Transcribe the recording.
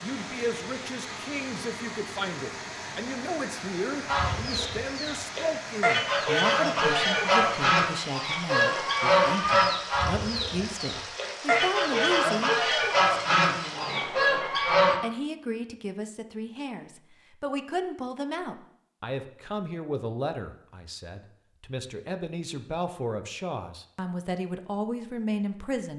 You'd be as rich as kings if you could find it. And you know it's here, and you stand there smoking. The awkward person looked at the shaggy man with empty, but refused it. He's born lazy, and he agreed to give us the 3 hairs, but we couldn't pull them out. I have come here with a letter, I said, to Mr. Ebenezer Balfour of Shaw's. Was that he would always remain in prison